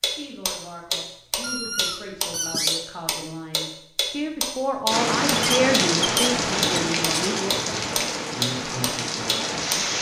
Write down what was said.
See, Lord Barker, you who can preach so loudly is called the lion. Here before all, I dare you to think